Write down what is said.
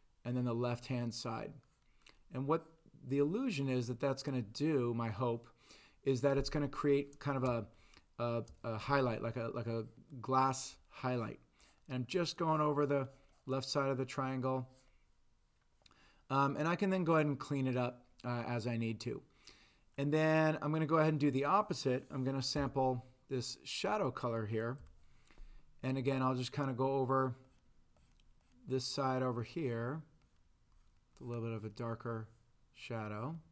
and then the left-hand side. And what the illusion is that that's going to do, my hope, is that it's going to create kind of a highlight, like a glass highlight. And I'm just going over the left side of the triangle. And I can then go ahead and clean it up as I need to. And then I'm going to go ahead and do the opposite. I'm going to sample this shadow color here. And again, I'll just kind of go over this side over here. A little bit of a darker shadow.